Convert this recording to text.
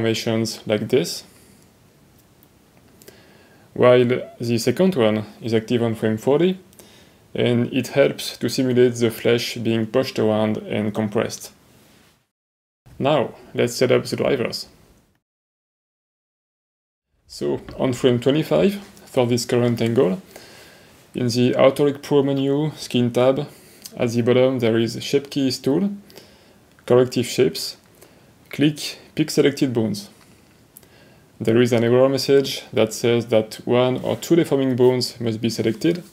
animations like this, while the second one is active on frame 40, and it helps to simulate the flesh being pushed around and compressed. Now, let's set up the drivers. So, on frame 25, for this current angle, in the Autolic Pro menu, Skin tab, at the bottom there is Shape Keys tool, Corrective Shapes, click Pick Selected Bones. There is an error message that says that 1 or 2 deforming bones must be selected,